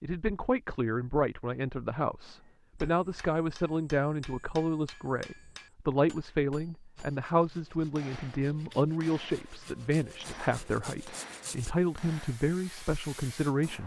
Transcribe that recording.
It had been quite clear and bright when I entered the house, but now the sky was settling down into a colorless gray. The light was failing, and the houses dwindling into dim, unreal shapes that vanished at half their height, entitled him to very special consideration.